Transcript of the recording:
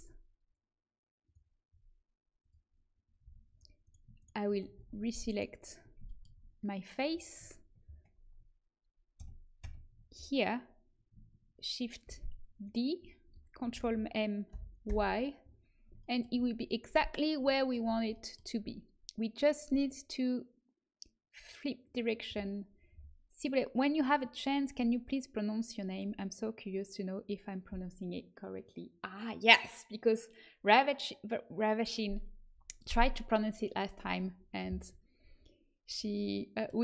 I will reselect my face. Here, Shift D, Control M, Y, and it will be exactly where we want it to be. We just need to flip direction. When you have a chance, can you please pronounce your name? I'm so curious to know if I'm pronouncing it correctly. Ah, yes, because Ravashin tried to pronounce it last time, and she